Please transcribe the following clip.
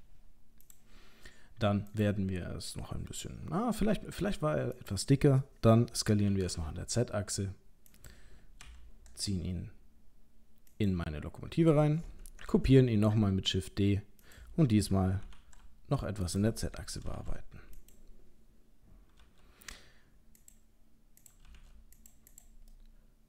Dann werden wir es noch ein bisschen, vielleicht war er etwas dicker, dann skalieren wir es noch an der Z-Achse, ziehen ihn in meine Lokomotive rein, kopieren ihn nochmal mit Shift-D und diesmal noch etwas in der Z-Achse bearbeiten.